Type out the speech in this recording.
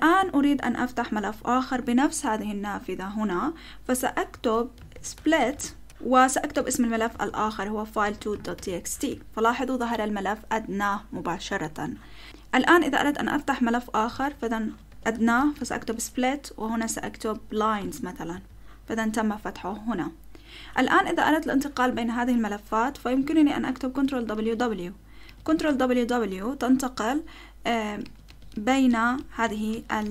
الآن أريد أن أفتح ملف آخر بنفس هذه النافذة هنا، فسأكتب split وسأكتب اسم الملف الآخر هو file2.txt. فلاحظوا ظهر الملف أدناه مباشرة. الآن إذا أردت أن أفتح ملف آخر فإذا أدناه فسأكتب split وهنا سأكتب lines مثلا، فإذا تم فتحه هنا. الآن إذا أردت الانتقال بين هذه الملفات فيمكنني أن أكتب Ctrl+W. Ctrl+W تنتقل بين هذه